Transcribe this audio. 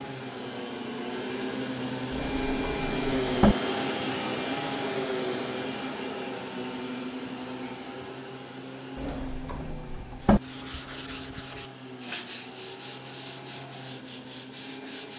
(no speech)